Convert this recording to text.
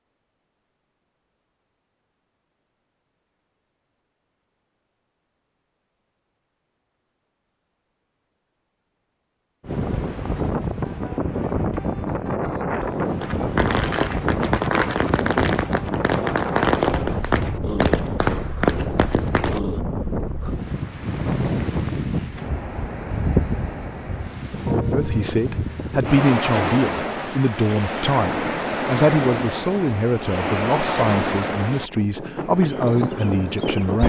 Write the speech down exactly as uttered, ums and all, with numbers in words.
Earth, he said, had been in Chaldea in the dawn of time, and that he was the sole inheritor of the lost sciences and mysteries of his own and the Egyptian reign.